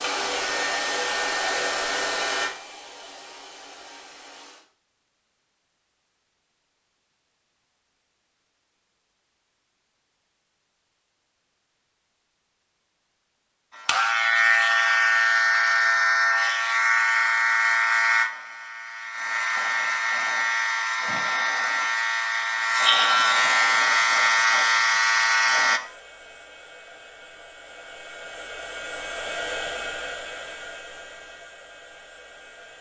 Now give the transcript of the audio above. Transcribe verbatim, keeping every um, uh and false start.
(no speech)